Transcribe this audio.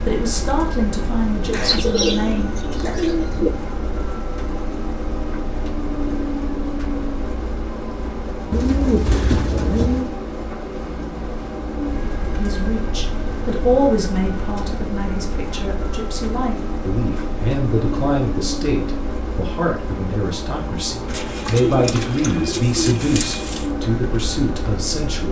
But it was startling to find the gypsies in the lane. His reach had always made part of Maggie's picture of gypsy life. Belief and the decline of the state, the heart of an aristocracy, may by degrees be seduced to the pursuit of sensual